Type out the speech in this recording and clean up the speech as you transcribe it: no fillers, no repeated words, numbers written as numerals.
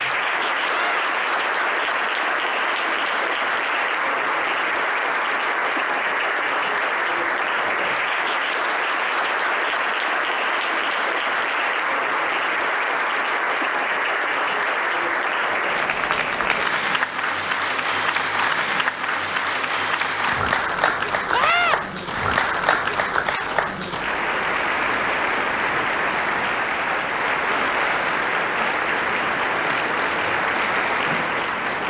(no speech)